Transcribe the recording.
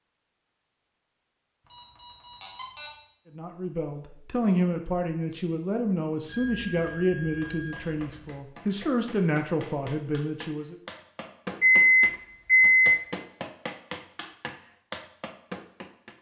Had not rebelled, telling him at parting that she would let him know as soon as she got readmitted to the training school. His first and natural thought had been that she was